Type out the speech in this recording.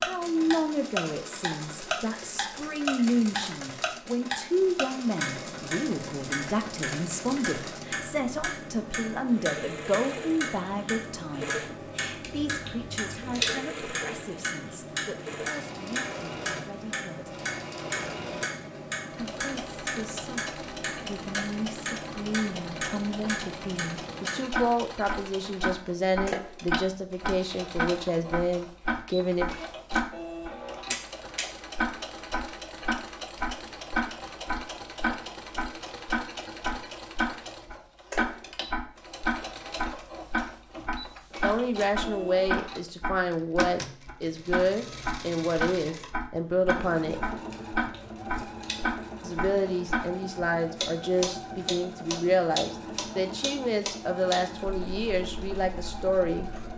How long ago it seems, that spring moonshine, when two young men, we will call them Dactyl and Spondil, set off to plunder the golden bag of time. These creatures had an oppressive sense that first youthful and ready blood. Her face was soft, with an elusive gleam of unwanted feeling. The twofold proposition just presented, the justification for which has been given it. The only rational way is to find what is good and what is, and build upon it. Abilities and these lives are just beginning to be realized. The achievements of the last 20 years read like a story